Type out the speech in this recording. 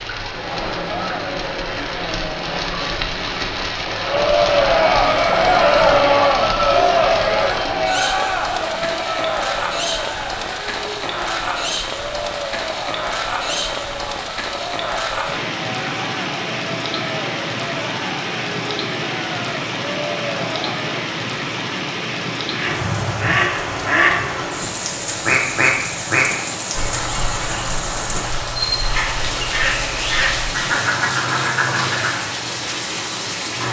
(no speech)